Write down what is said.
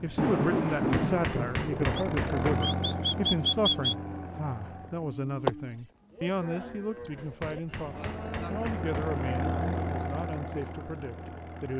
If Sue had written that in satire, he could hardly forgive her. If in suffering, that was another thing. Beyond this, he looked dignified and thoughtful, and altogether a man who was not unsafe to predict that he